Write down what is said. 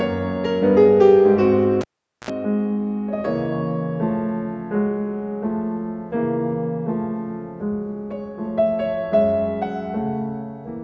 (no speech)